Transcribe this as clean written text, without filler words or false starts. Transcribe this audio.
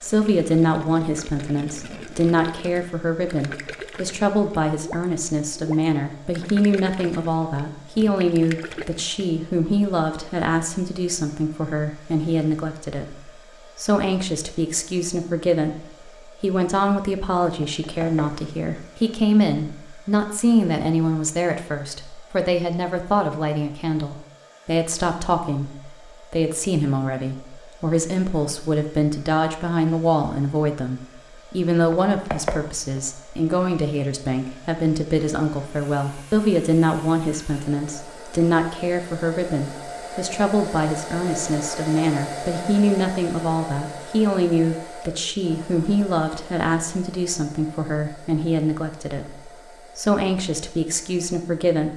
Sylvia did not want his countenance, did not care for her ribbon, was troubled by his earnestness of manner, but he knew nothing of all that. He only knew that she, whom he loved, had asked him to do something for her, and he had neglected it. So anxious to be excused and forgiven, he went on with the apology she cared not to hear. He came in, not seeing that anyone was there at first, for they had never thought of lighting a candle. They had stopped talking. They had seen him already, or his impulse would have been to dodge behind the wall and avoid them, even though one of his purposes in going to Haytersbank had been to bid his uncle farewell. Sylvia did not want his countenance, did not care for her ribbon, was troubled by his earnestness of manner, but he knew nothing of all that. He only knew that she, whom he loved, had asked him to do something for her, and he had neglected it. So anxious to be excused and forgiven,